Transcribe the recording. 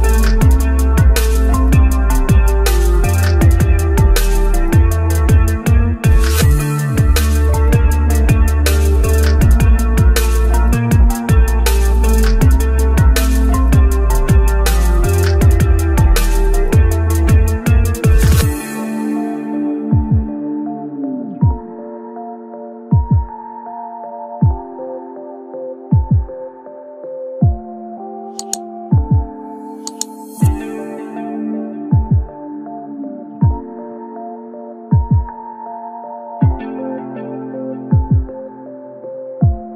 (no speech)